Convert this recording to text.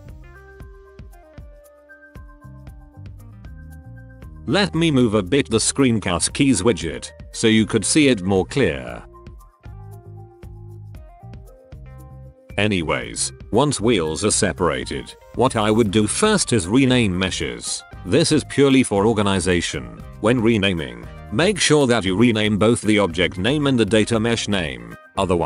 Let me move a bit the screencast keys widget so you could see it more clear. Anyways, once wheels are separated, what I would do first is rename meshes. This is purely for organization. When renaming, make sure that you rename both the object name and the data mesh name, otherwise